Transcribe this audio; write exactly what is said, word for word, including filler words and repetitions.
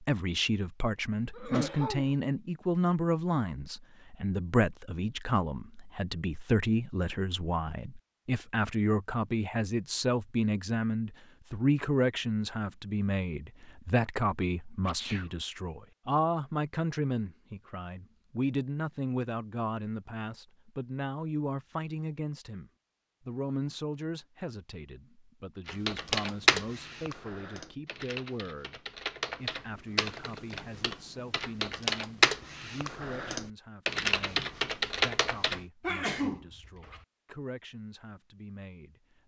Every sheet of parchment must contain an equal number of lines, and the breadth of each column had to be thirty letters wide. If after your copy has itself been examined, three corrections have to be made. That copy must be destroyed. "Ah, my countrymen," he cried, "we did nothing without God in the past, but now you are fighting against him." The Roman soldiers hesitated, but the Jews promised most faithfully to keep their word. If after your copy has itself been examined, three corrections have to be made. That copy must be destroyed. Corrections have to be made.